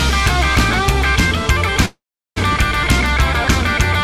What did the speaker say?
(no speech)